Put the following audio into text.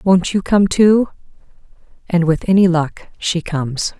Won't you come too?" And with any luck, she comes.